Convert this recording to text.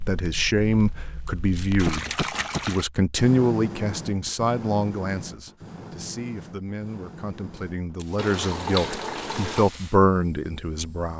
that his shame could be viewed. He was continually casting sidelong glances to see if the men were contemplating the letters of guilt he felt burned into his brow.